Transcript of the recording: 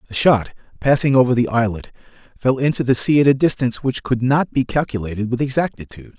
The shot, passing over the islet, fell into the sea at a distance which could not be calculated with exactitude.